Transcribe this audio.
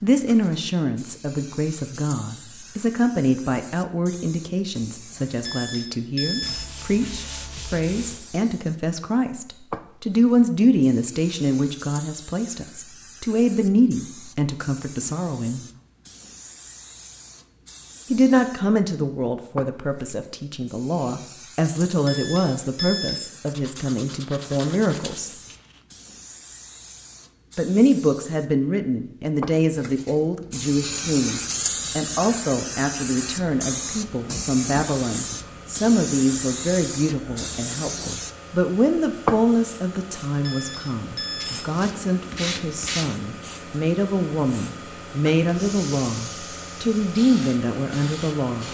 This inner assurance of the grace of God is accompanied by outward indications such as gladly to hear, preach, praise, and to confess Christ, to do one's duty in the station in which God has placed us, to aid the needy, and to comfort the sorrowing. He did not come into the world for the purpose of teaching the law, as little as it was the purpose of his coming to perform miracles. But many books had been written in the days of the old Jewish kings, and also after the return of people from Babylon. Some of these were very beautiful and helpful. But when the fullness of the time was come, God sent forth his Son, made of a woman, made under the law, to redeem them that were under the law,